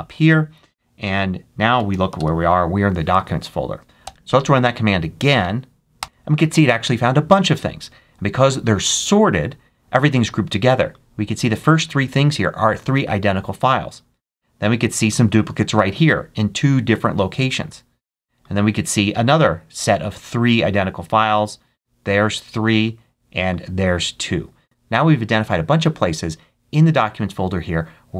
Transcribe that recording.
up here. And now we look where we are. We're in the Documents folder. So let's run that command again. And we can see it actually found a bunch of things. And because they're sorted, everything's grouped together. We can see the first 3 things here are 3 identical files. Then we could see some duplicates right here in 2 different locations. And then we could see another set of 3 identical files. There's 3 and there's 2. Now we've identified a bunch of places in the Documents folder here where